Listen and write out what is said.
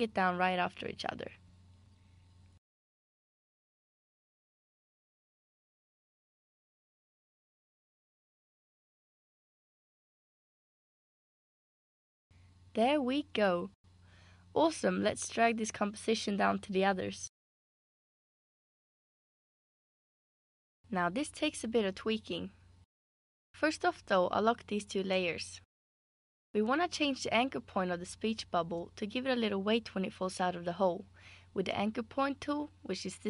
it down right after each other. There we go. Awesome, let's drag this composition down to the others. Now this takes a bit of tweaking. First off though, I'll lock these two layers. We want to change the anchor point of the speech bubble to give it a little weight when it falls out of the hole, with the anchor point tool, which is this